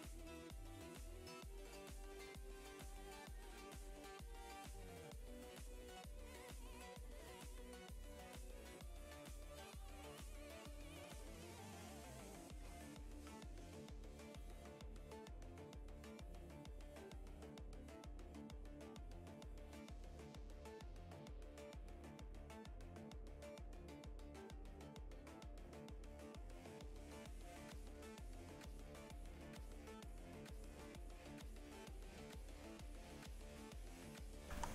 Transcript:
(no speech)